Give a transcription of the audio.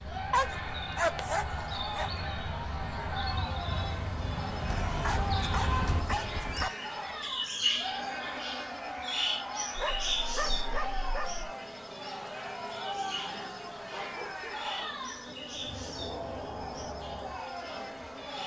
(no speech)